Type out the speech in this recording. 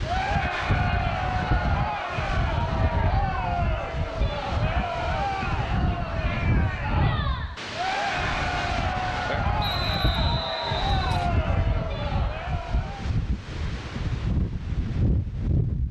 (no speech)